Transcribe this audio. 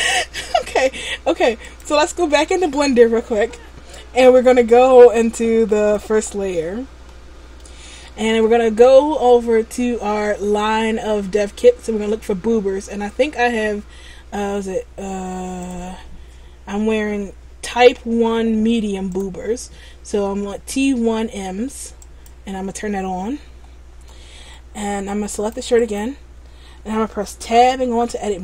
Okay, so let's go back into Blender real quick. And we're going to go into the first layer. And we're going to go over to our line of dev kits. So we're going to look for boobers. And I think I have, I'm wearing type 1 medium boobers. So I'm on T1Ms. And I'm going to turn that on. And I'm going to select the shirt again. And I'm going to press tab and go on to edit